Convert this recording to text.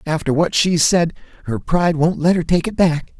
After what she's said, her pride won't let her take it back.